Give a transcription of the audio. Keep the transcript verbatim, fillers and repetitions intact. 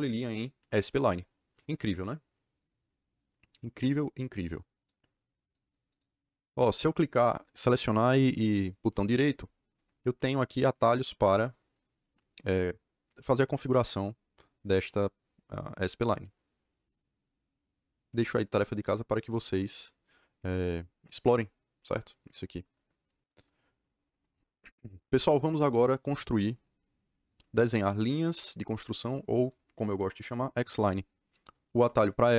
linha em S P Line. Incrível, né? Incrível, incrível. Ó, se eu clicar, selecionar e, e botão direito, eu tenho aqui atalhos para é, fazer a configuração desta uh, S P Line. Deixo aí tarefa de casa para que vocês é, explorem, certo? Isso aqui. Pessoal, vamos agora construir, desenhar linhas de construção, ou como eu gosto de chamar, X-Line. O atalho para